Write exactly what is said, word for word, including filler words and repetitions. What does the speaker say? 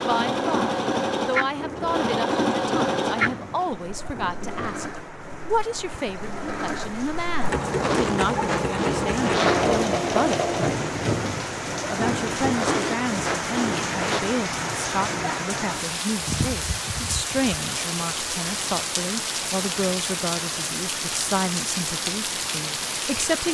By and by, though I have thought of it a hundred times, I have always forgot to ask you, what is your favorite complexion in a man? I did not really understand the feeling of butter. About your friend Mister Graham's companion had sailed from Scotland to look after his new estate. It's strange, remarked Kenneth thoughtfully, while the girls regarded the youth with silent sympathy. Excepting